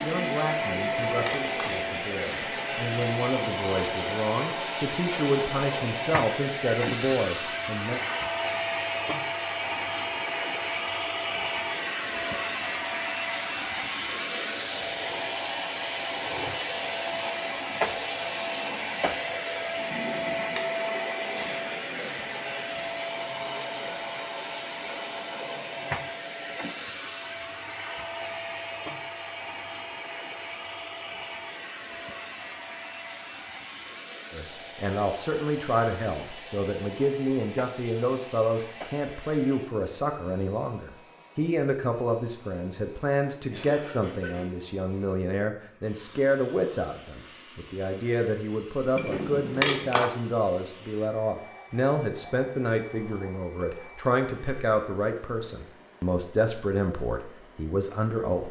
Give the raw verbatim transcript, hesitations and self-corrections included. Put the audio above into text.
Young Lachlan conducted school today, and when one of the boys did wrong, the teacher would punish himself instead of the boy, and ne- and I'll certainly try to help, so that McGivney and Duffy and those fellows can't play you for a sucker any longer." He and a couple of his friends had planned to get something on this young millionaire, then scare the wits out of him, with the idea that he would put up a good many thousand dollars to be let off. Nell had spent the night figuring over it, trying to pick out the right person, the most desperate import. He was under oath.